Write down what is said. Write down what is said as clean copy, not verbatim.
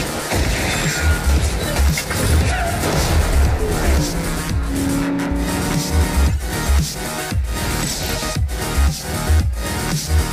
(no speech)